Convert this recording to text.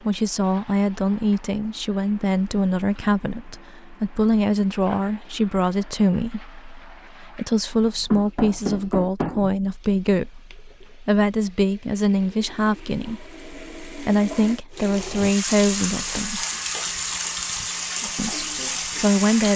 When she saw I had done eating, she went then to another cabinet, and pulling out a drawer, she brought it to me. It was full of small pieces of gold coin of Pegu, about as big as an English half-guinea, and I think there were 3,000 of them. So I went out